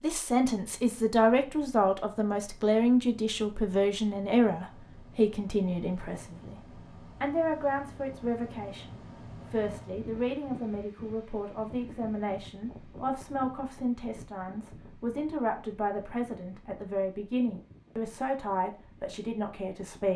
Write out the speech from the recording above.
This sentence is the direct result of the most glaring judicial perversion and error, he continued impressively, and there are grounds for its revocation. Firstly, the reading of the medical report of the examination of Smelkoff's intestines was interrupted by the President at the very beginning. She was so tired that she did not care to speak.